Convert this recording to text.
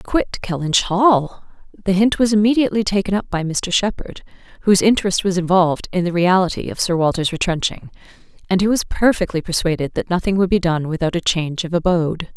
quit Kellynch Hall. The hint was immediately taken up by Mr. Shepherd, whose interest was involved in the reality of Sir Walter's retrenching, and who was perfectly persuaded that nothing would be done without a change of abode.